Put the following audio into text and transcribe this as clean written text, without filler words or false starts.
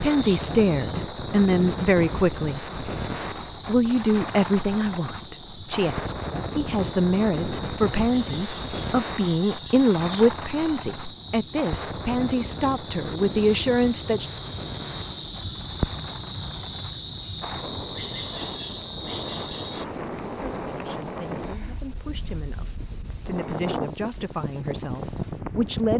Pansy stared, and then very quickly, "Will you do everything I want?" she asked. "He has the merit, for Pansy, of being in love with Pansy." At this Pansy stopped her with the assurance that her husband should think you haven't pushed him enough, in the position of justifying herself, which led